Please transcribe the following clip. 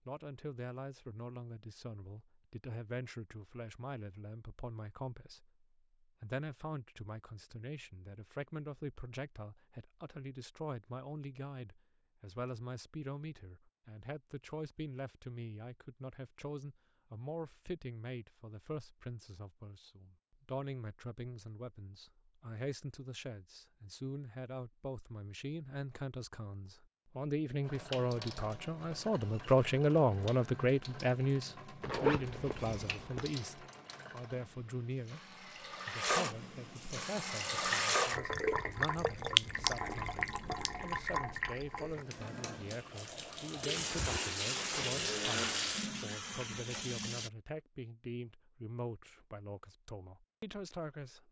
Not until their lights were no longer discernible did I venture to flash my little lamp upon my compass, and then I found to my consternation that a fragment of the projectile had utterly destroyed my only guide, as well as my speedometer, and had the choice been left to me, I could not have chosen a more fitting mate for the first princess of Barsoom. Donning my trappings and weapons, I hastened to the sheds, and soon had out both my machine and Kantor's Khan's. On the evening before our departure, I saw them approaching along one of the great avenues which lead into the plaza from the east. I therefore drew nearer, and discovered that the possessor of the plaza was none other than Satnam. On the 7th day following the battle of the aircraft, we again took up the road towards Paris, the probability of another attack being deemed remote by Lord Tomo. Rejoice, Tarkus,